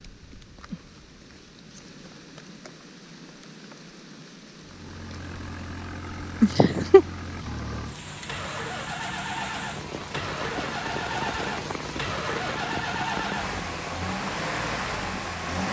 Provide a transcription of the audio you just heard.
(no speech)